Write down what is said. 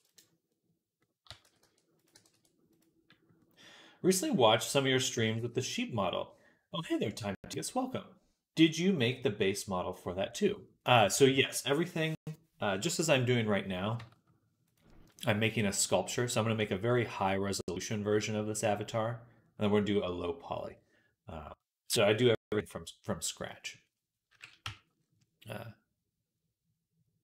Recently watched some of your streams with the sheep model. Oh, hey there, Time Tickets. Welcome. Did you make the base model for that too? So yes, everything, just as I'm doing right now, I'm making a sculpture. So I'm going to make a very high resolution version of this avatar. And then we're going to do a low poly. So I do everything from scratch.